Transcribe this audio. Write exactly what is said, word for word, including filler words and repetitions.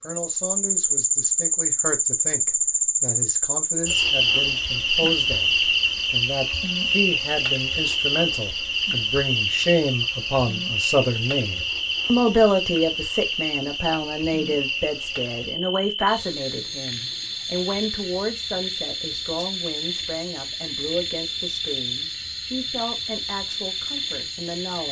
Colonel Saunders was distinctly hurt to think that his confidence had been imposed on, and that he had been instrumental in bringing shame upon a Southern name. The mobility of the sick man upon a native bedstead in a way fascinated him, and when towards sunset a strong wind sprang up and blew against the stream, he felt an actual comfort in the knowledge